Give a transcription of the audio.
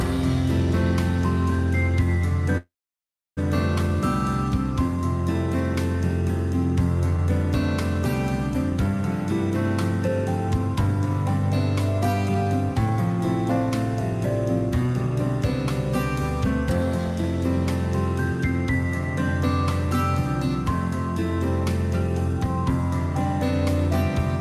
(no speech)